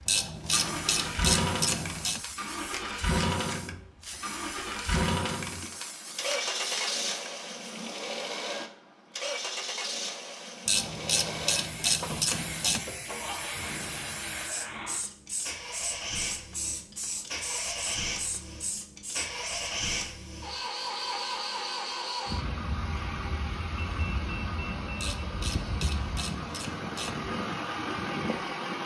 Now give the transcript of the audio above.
(no speech)